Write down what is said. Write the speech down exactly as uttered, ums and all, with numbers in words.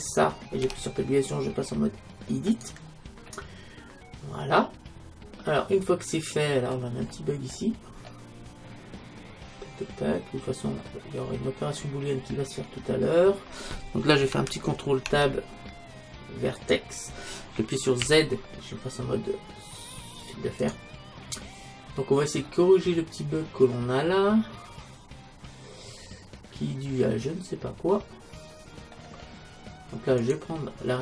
ça. Et j'appuie sur publication, je passe en mode edit. Voilà. Alors, une fois que c'est fait, là, on a un petit bug ici. Tac, tac, tac. De toute façon, il y aura une opération booléenne qui va se faire tout à l'heure. Donc là, je vais faire un petit contrôle tab vertex. J'appuie sur Z, je passe en mode fil d'affaires. Donc, on va essayer de corriger le petit bug que l'on a là. Qui est dû à je ne sais pas quoi. Donc là, je vais prendre la